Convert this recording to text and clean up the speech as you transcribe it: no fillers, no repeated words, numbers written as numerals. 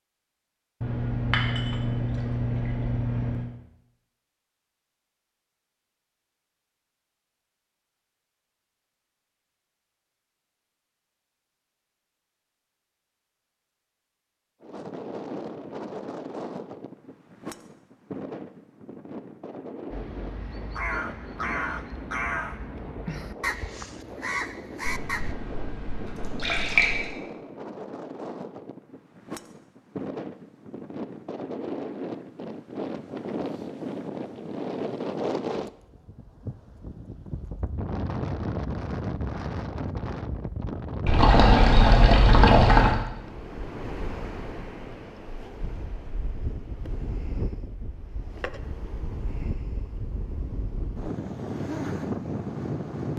(no speech)